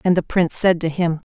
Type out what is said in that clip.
And the prince said to him,